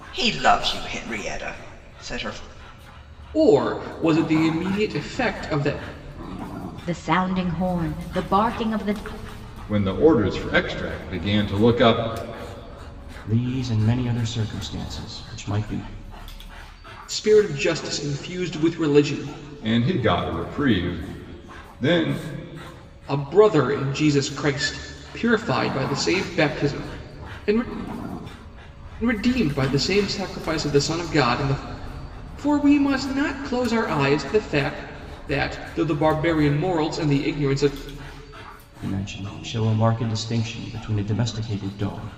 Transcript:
"He loves you, Henrietta," said her father. Or was it the immediate effect of the sounding horn, the barking of the... When the orders for extract began to look up... These and many other circumstances, which might be... Spirit of justice infused with religion. And he got a reprieve. Then... A brother in Jesus Christ, purified by the same baptism, and redeemed by the same sacrifice of the Son of God. For we must not close our eyes to the fact that, though the barbarian morals and the ignorance of... You mentioned show a marked distinction between a domesticated dog